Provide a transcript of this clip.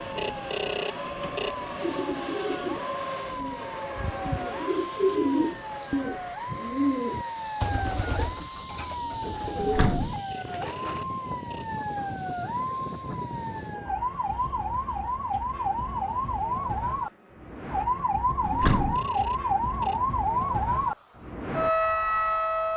(no speech)